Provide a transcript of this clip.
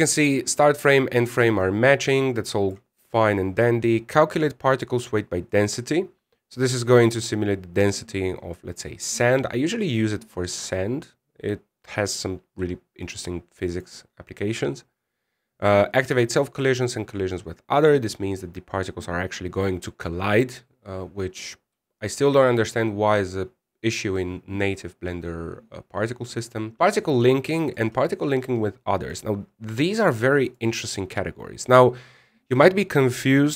You can see start frame, end frame are matching. That's all fine and dandy. Calculate particles weight by density. So this is going to simulate the density of, let's say, sand. I usually use it for sand. It has some really interesting physics applications. Activate self-collisions and collisions with other. This means that the particles are actually going to collide, which I still don't understand why is an issue in native Blender particle system. Particle linking and particle linking with others. Now, these are very interesting categories. Now, you might be confused